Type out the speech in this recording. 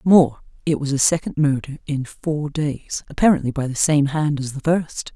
More, it was the second murder in 4 days, apparently by the same hand as the first.